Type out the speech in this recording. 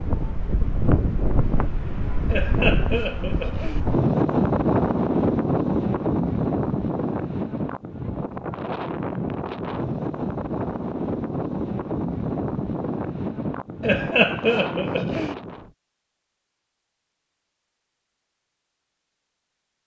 (no speech)